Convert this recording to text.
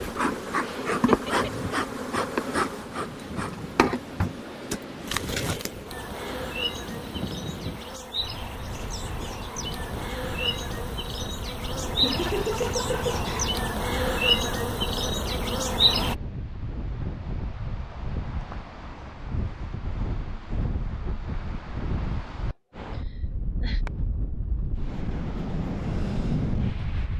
(no speech)